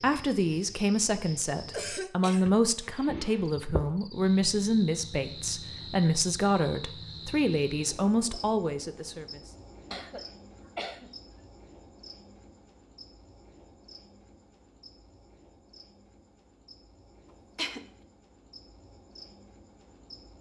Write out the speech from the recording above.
After these came a second set, among the most come at table of whom were Mrs. and Miss Bates, and Mrs. Goddard, 3 ladies almost always at the service.